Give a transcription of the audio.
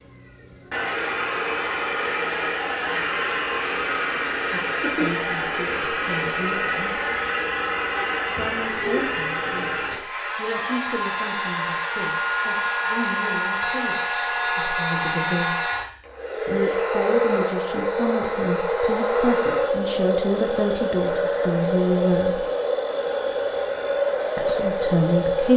Inspired the magician summoned him to his presence and showed him the 30 daughters standing in a row. Turning the